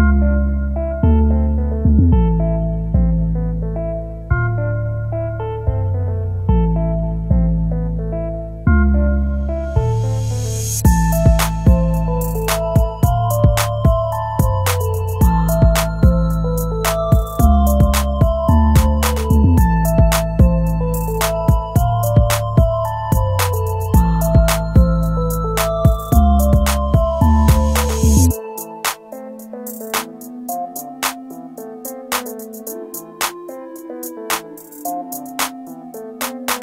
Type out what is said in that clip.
(no speech)